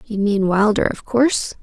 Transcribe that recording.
You mean Wilder, of course.